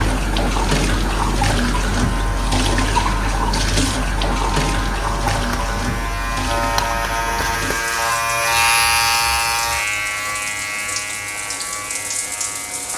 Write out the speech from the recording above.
(no speech)